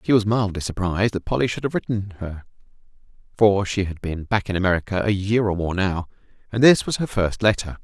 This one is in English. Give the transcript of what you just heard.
He was mildly surprised that Polly should have written her, for she had been back in America a year or more now, and this was her first letter.